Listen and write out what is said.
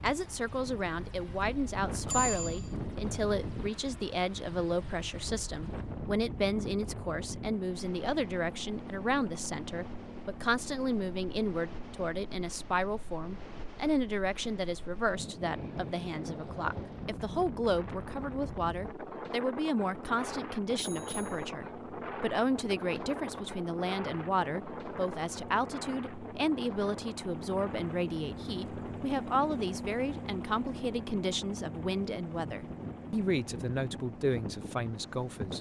As it circles around, it widens out spirally until it reaches the edge of a low-pressure system, when it bends in its course and moves in the other direction and around this center, but constantly moving inward toward it in a spiral form and in a direction that is reversed to that of the hands of a clock. If the whole globe were covered with water, there would be a more constant condition of temperature. But owing to the great difference between the land and water, both as to altitude and the ability to absorb and radiate heat, we have all of these varied and complicated conditions of wind and weather. He reads of the notable doings of famous golfers,